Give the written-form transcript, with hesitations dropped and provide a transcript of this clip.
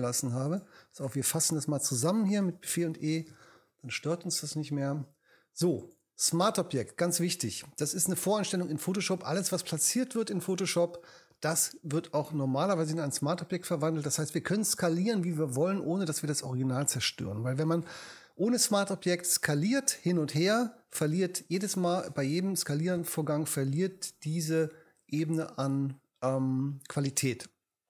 gelassen habe. So, wir fassen das mal zusammen hier mit Befehl und E, dann stört uns das nicht mehr. So, Smart Objekt, ganz wichtig. Das ist eine Voreinstellung in Photoshop. Alles, was platziert wird in Photoshop, das wird auch normalerweise in ein Smart Objekt verwandelt. Das heißt, wir können skalieren, wie wir wollen, ohne dass wir das Original zerstören. Weil wenn man ohne Smart Objekt skaliert hin und her, verliert jedes Mal, bei jedem Skalierenvorgang verliert diese Ebene an Qualität.